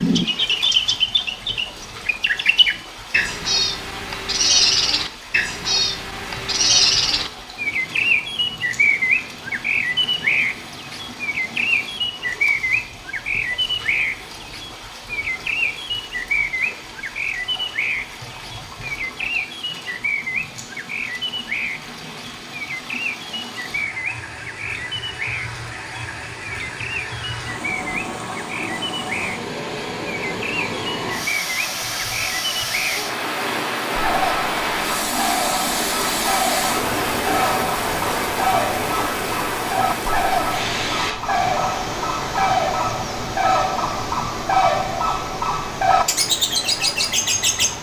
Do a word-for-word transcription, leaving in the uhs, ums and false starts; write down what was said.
(no speech)